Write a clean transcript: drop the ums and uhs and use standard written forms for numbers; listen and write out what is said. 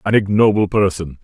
an ignoble person.